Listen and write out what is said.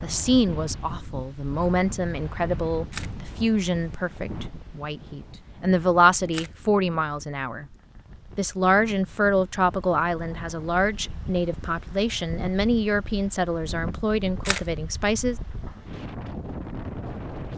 The scene was awful, the momentum incredible, the fusion perfect, white heat, and the velocity 40 miles an hour. This large and fertile tropical island has a large native population, and many European settlers are employed in cultivating spices,